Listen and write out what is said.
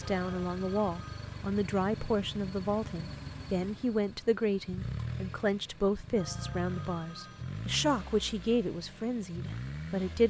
down along the wall, on the dry portion of the vaulting. Then he went to the grating and clenched both fists round the bars. The shock which he gave it was frenzied, but it did